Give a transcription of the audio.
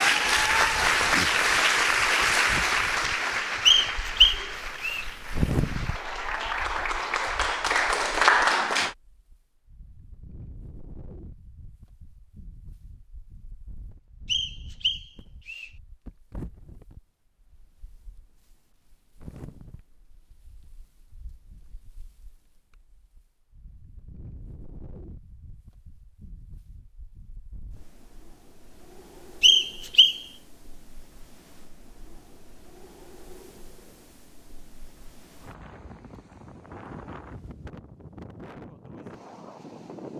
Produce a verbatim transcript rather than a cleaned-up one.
(no speech)